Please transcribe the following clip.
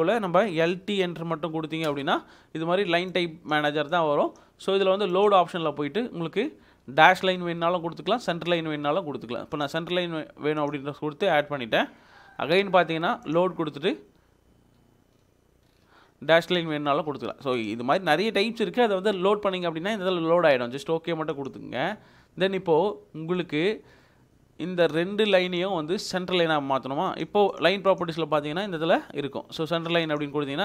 போல நம்ம LT enter மட்டும் கொடுத்தீங்க அப்படின்னா இது மாதிரி லைன் டைப் மேனேஜர் தான் வரும். ஸோ இதில் வந்து லோட் ஆப்ஷனில் போயிட்டு உங்களுக்கு டேஷ் லைன் வேணுனாலும் கொடுத்துக்கலாம், சென்டர் லைன் வேணுனாலும் கொடுத்துக்கலாம். இப்போ நான் சென்டர் லைன் வேணும் அப்படின்ற கொடுத்து ஆட் பண்ணிட்டேன். அகைன் பார்த்தீங்கன்னா லோட் கொடுத்துட்டு டேஷ் லைன் வேணுனாலும் கொடுத்துக்கலாம். ஸோ இது மாதிரி நிறைய டைப்ஸ் இருக்குது. அதை வந்து லோட் பண்ணிங்க அப்படின்னா இந்த இதில் லோட் ஆகிடும். ஜஸ்ட் ஓகே மட்டும் கொடுத்துங்க. தென் இப்போது உங்களுக்கு இந்த 2 லைனையும் வந்து சென்ட்ரல் லைனாக மாற்றணுமா? இப்போது லைன் ப்ராப்பர்ட்டிஸில் பார்த்தீங்கன்னா இந்த இதில் இருக்கும். ஸோ சென்ட்ரல் லைன் அப்படின்னு கொடுத்தீங்கன்னா